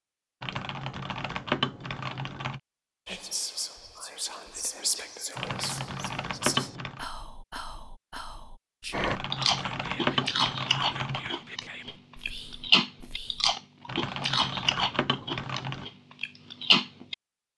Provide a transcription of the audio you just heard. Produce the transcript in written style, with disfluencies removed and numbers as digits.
(no speech)